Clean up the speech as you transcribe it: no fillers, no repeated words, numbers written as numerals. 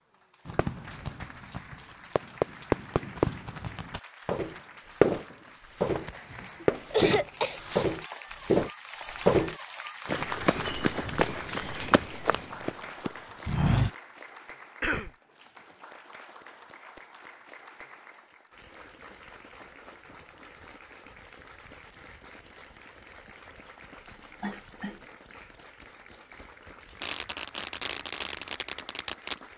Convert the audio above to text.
(no speech)